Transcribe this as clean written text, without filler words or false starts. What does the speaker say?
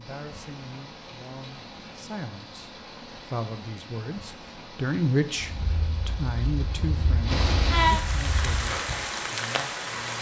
embarrassingly long silence followed these words, during which time the two friends looked at each other without